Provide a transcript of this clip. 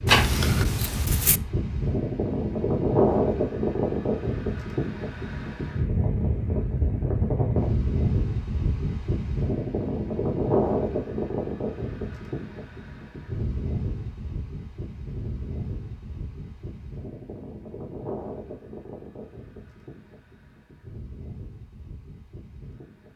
(no speech)